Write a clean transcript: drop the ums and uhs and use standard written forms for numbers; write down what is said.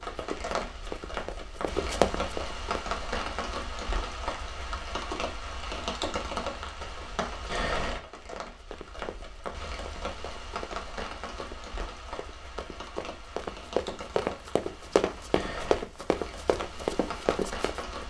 (no speech)